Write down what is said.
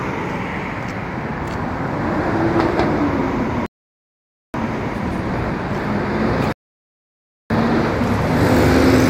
(no speech)